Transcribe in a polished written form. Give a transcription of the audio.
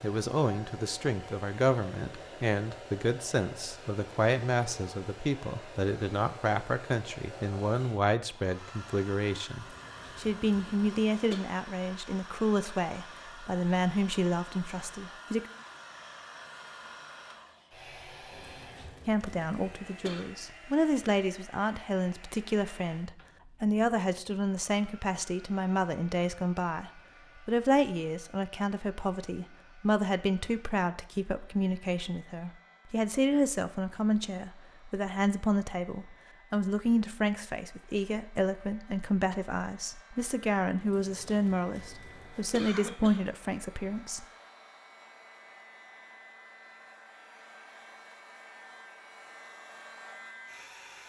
It was owing to the strength of our government and the good sense of the quiet masses of the people that it did not wrap our country in one widespread conflagration. She had been humiliated and outraged in the cruelest way by the man whom she loved and trusted. Camper down all to the jewelleries. One of these ladies was Aunt Helen's particular friend, and the other had stood in the same capacity to my mother in days gone by. But of late years, on account of her poverty, Mother had been too proud to keep up communication with her. She had seated herself on a common chair, with her hands upon the table, and was looking into Frank's face with eager, eloquent, and combative eyes. Mr. Garron, who was a stern moralist, was certainly disappointed at Frank's appearance.